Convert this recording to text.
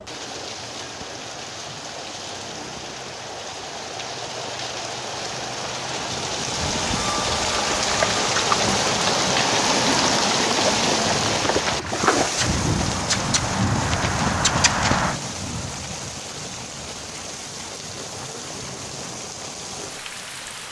(no speech)